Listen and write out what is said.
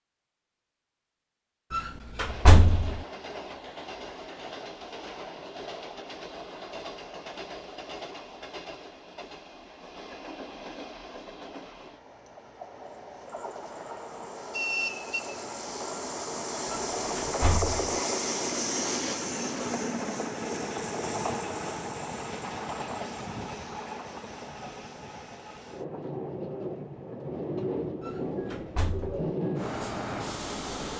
(no speech)